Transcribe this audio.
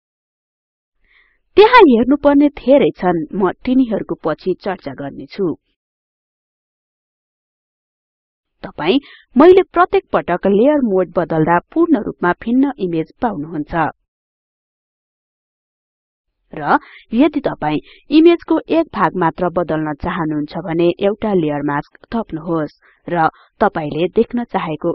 त्यहाँ हेर्नुपर्ने धेरै छन् म तिनीहरुको पछि चर्चा गर्ने छु तपाई मैले प्रत्येक पटक लेयर मोड बदल्दा पूर्ण रूपमा भिन्न इमेज पाउनुहुन्छ र यदि तपाई इमेजको एक भाग मात्र बदल्न चाहनुहुन्छ भने एउटा लेयर मास्क थप्नुहोस् र तपाईले देख्न चाहेको